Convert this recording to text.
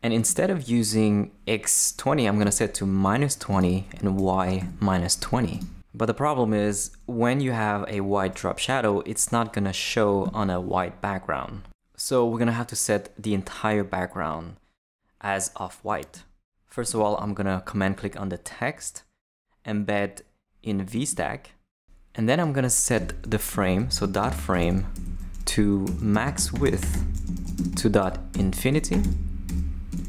And instead of using x20, I'm going to set to -20 and y -20. But the problem is when you have a white drop shadow, it's not going to show on a white background. So we're going to have to set the entire background as off-white. First of all, I'm going to command click on the text, embed in VStack, and then I'm going to set the frame, so dot frame, to max width to dot infinity.